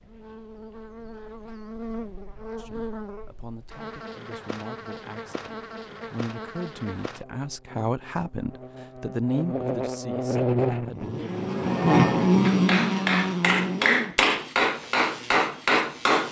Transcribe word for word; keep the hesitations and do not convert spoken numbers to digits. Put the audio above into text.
Upon the topic of this remarkable accident, when it occurred to me to ask how it happened that the name of the deceased had been given